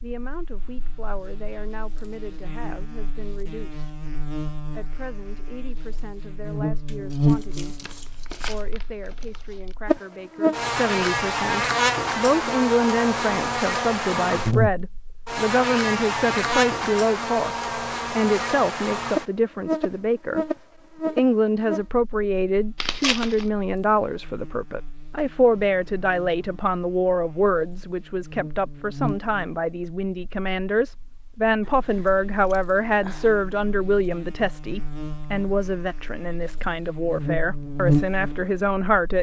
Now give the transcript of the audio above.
The amount of wheat flour they are now permitted to have has been reduced. At present 80% of their last year's quantity, or if they are pastry and cracker bakers, 70%. Both England and France have subsidized bread. The government has set a price below cost, and itself makes up the difference to the baker. England has appropriated $200 million for the purpose. I forbear to dilate upon the war of words which was kept up for some time by these windy commanders. Van Poffenburgh, however, had served under William the Testy, and was a veteran in this kind of warfare, a person after his own heart